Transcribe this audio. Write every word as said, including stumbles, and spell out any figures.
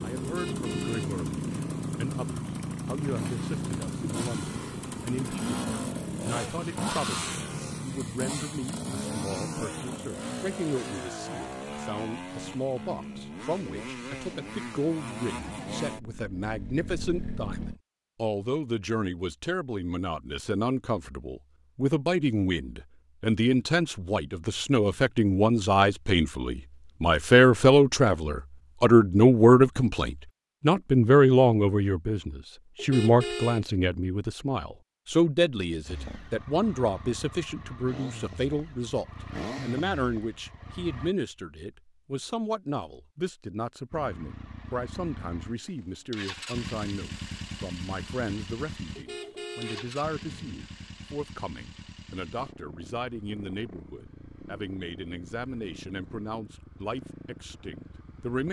I have heard from Gregory and others how you have assisted us in London and in China, and I thought it probable you would render me a small personal service. Breaking open the seal, I found a small box, from which I took a thick gold ring set with a magnificent diamond. Although the journey was terribly monotonous and uncomfortable, with a biting wind and the intense white of the snow affecting one's eyes painfully, my fair fellow traveler uttered no word of complaint. "Not been very long over your business," she remarked, glancing at me with a smile. "So deadly is it that one drop is sufficient to produce a fatal result, and the manner in which he administered it was somewhat novel." This did not surprise me, for I sometimes receive mysterious unsigned notes from my friends the refugees when they desire to see me forthcoming, and a doctor residing in the neighborhood having made an examination and pronounced life extinct. The